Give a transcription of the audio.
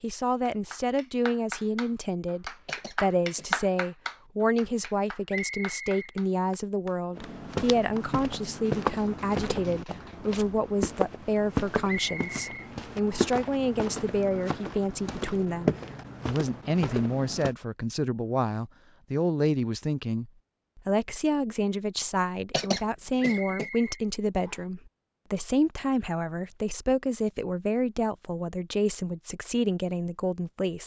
he saw that instead of doing as he had intended, that is to say, warning his wife against a mistake in the eyes of the world, he had unconsciously become agitated over what was the fair of her conscience, and was struggling against the barrier he fancied between them. There wasn't anything more said for a considerable while. The old lady was thinking. Alexey Alexandrovitch sighed, and without saying more, went into the bedroom. At the same time, however, they spoke as if it were very doubtful whether Jason would succeed in getting the golden fleece.